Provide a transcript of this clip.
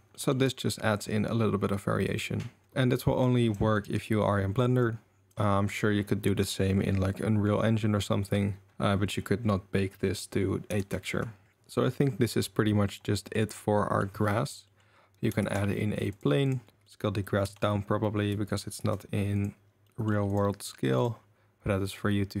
So this just adds in a little bit of variation. And this will only work if you are in Blender. I'm sure you could do the same in like Unreal Engine or something, but you could not bake this to a texture. So I think this is pretty much just it for our grass. You can add in a plane, scale the grass down probably because it's not in real world scale, but that is for you to